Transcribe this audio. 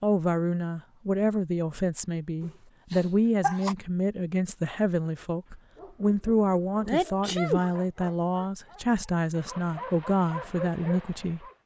O Varuna, whatever the offence may be, that we as men commit against the heavenly folk, when through our want of thought we violate thy laws, chastise us not, O God, for that iniquity.